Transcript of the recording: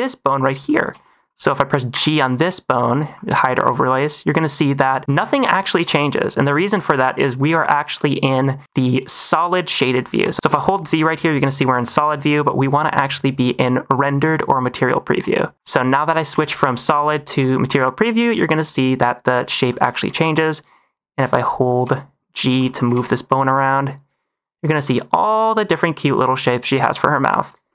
this bone right here. So if I press G on this bone, hide our overlays, you're going to see that nothing actually changes. And the reason for that is we are actually in the solid shaded view. So if I hold Z right here, you're going to see we're in solid view, but we want to actually be in rendered or material preview. So now that I switch from solid to material preview, you're going to see that the shape actually changes. And if I hold G to move this bone around, you're going to see all the different cute little shapes she has for her mouth.